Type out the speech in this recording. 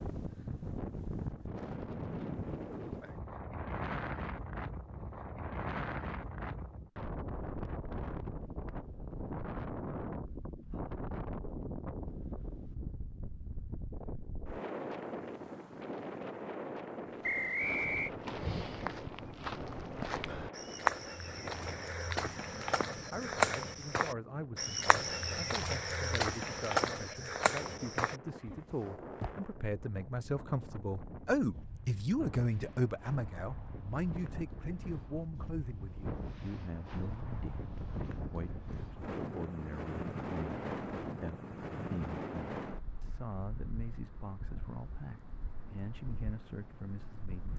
Right. I replied, as far as I was concerned, I felt better today with the first impression, without stooping to the seat at all, and prepared to make myself comfortable. Oh, if you are going to Oberammergau, mind you take plenty of warm clothing with you. You have no idea what white bears ordinarily do. That being said, saw that Maisie's boxes were all packed, and she began a search for Mrs. Maiden's